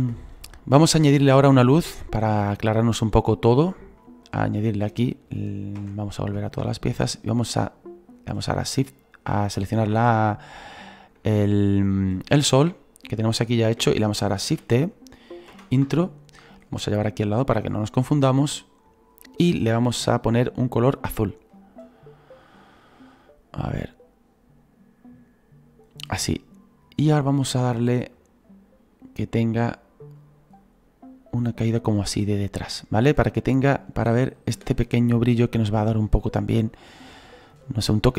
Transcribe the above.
Vamos a añadirle ahora una luz para aclararnos un poco todo. A añadirle aquí, vamos a volver a todas las piezas y vamos a dar a Shift a seleccionar el sol que tenemos aquí ya hecho y le vamos a dar a Shift T, Intro, vamos a llevar aquí al lado para que no nos confundamos y le vamos a poner un color azul. A ver, así. Y ahora vamos a darle que tenga una caída como así de detrás, ¿vale? Para ver este pequeño brillo que nos va a dar un poco también, no sé, un toque